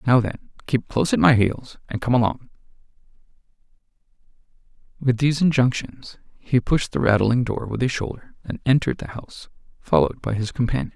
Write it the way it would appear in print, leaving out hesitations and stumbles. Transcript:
Now then, keep close at my heels and come along." With these injunctions, he pushed the rattling door with his shoulder and entered the house, followed by his companion.